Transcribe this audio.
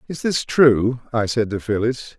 "Is this true?" I said to Phyllis.